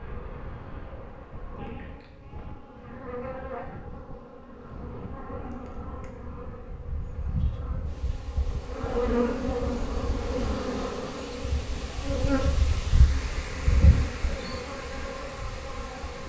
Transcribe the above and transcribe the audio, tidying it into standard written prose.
(no speech)